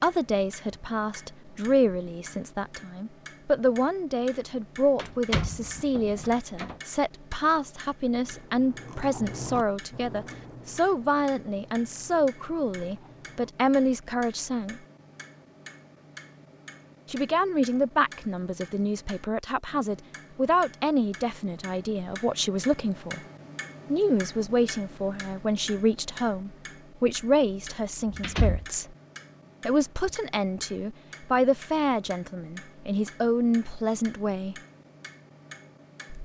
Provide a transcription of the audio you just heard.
Other days had passed drearily since that time, but the one day that had brought with it Cecilia's letter set past happiness and present sorrow together so violently and so cruelly that Emily's courage sank. She began reading the back numbers of the newspaper at haphazard, without any definite idea of what she was looking for. News was waiting for her when she reached home, which raised her sinking spirits. It was put an end to by the fair gentleman in his own pleasant way.